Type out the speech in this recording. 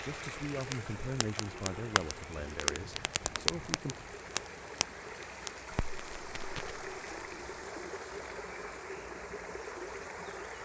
Just as we often compare nations by their relative land areas, so if we